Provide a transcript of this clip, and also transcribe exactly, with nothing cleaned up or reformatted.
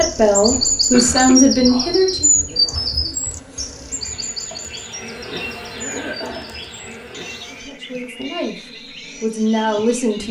bell, whose sounds had been hitherto... life was now listened to